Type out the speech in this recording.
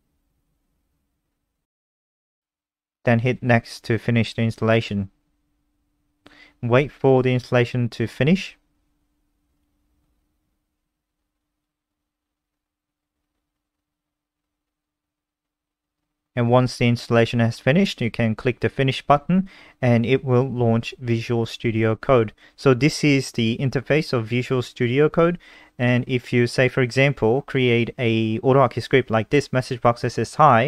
Then hit next to finish the installation. Wait for the installation to finish. And once the installation has finished, you can click the finish button and it will launch Visual Studio Code. So this is the interface of Visual Studio Code. And if you say, for example, create a AutoHotkey script like this, message box says hi,